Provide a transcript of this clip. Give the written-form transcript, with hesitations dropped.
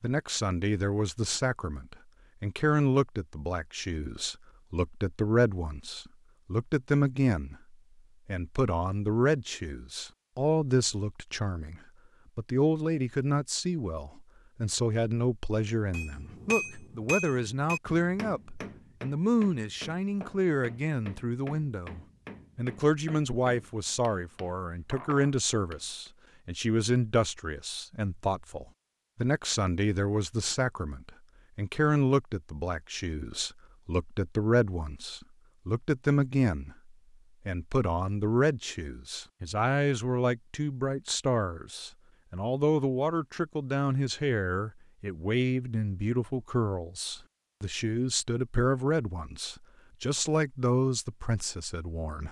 The next Sunday there was the sacrament, and Karen looked at the black shoes, looked at the red ones, looked at them again, and put on the red shoes. All this looked charming, but the old lady could not see well, and so had no pleasure in them. "Look, the weather is now clearing up, and the moon is shining clear again through the window." And the clergyman's wife was sorry for her and took her into service, and she was industrious and thoughtful. The next Sunday there was the sacrament, and Karen looked at the black shoes, looked at the red ones, looked at them again, and put on the red shoes. His eyes were like 2 bright stars, and although the water trickled down his hair, it waved in beautiful curls. The shoes stood a pair of red ones, just like those the princess had worn.